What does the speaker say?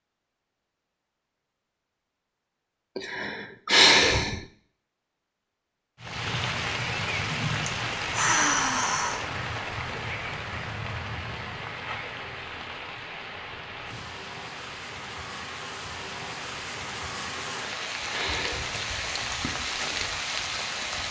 (no speech)